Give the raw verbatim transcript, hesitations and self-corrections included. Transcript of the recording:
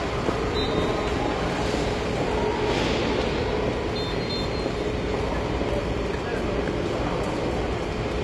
(no speech)